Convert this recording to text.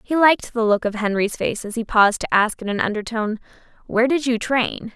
He liked the look of Henry's face as he paused to ask in an undertone, "Where did you train?"